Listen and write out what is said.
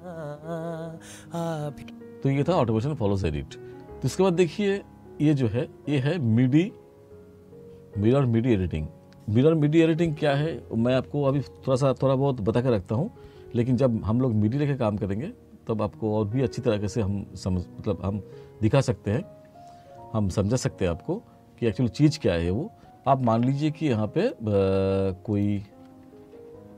तो ये था ऑटोमेशन फॉलोज एडिट। तो इसके बाद देखिए ये जो है ये है मिरर मिडी एडिटिंग। मिरर मिडी एडिटिंग क्या है मैं आपको अभी थोड़ा बहुत बता कर रखता हूँ, लेकिन जब हम लोग मिडी लेके काम करेंगे तब आपको और भी अच्छी तरीके से हम दिखा सकते हैं, हम समझा सकते हैं आपको कि एक्चुअली चीज़ क्या है वो। आप मान लीजिए कि यहाँ पे कोई